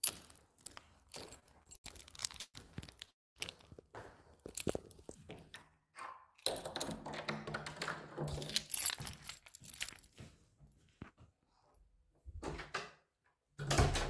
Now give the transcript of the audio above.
(no speech)